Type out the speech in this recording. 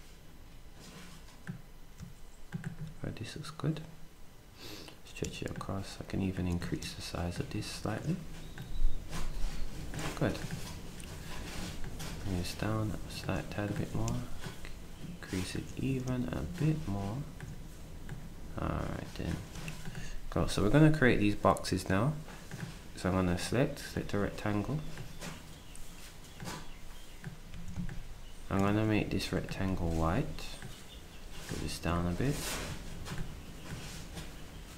Right, this looks good. Stretch it across. I can even increase the size of this slightly. Good. Bring this down a tad bit more. Increase it even a bit more. Alright then. Cool. So we're going to create these boxes now. So I'm going to select a rectangle. I'm going to make this rectangle white. Put this down a bit.